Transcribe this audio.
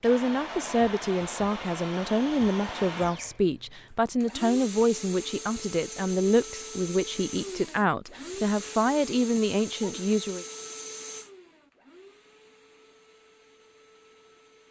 There was enough acerbity and sarcasm not only in the matter of Ralph's speech, but in the tone of voice in which he uttered it and the looks with which he eked it out, to have fired even the ancient usury.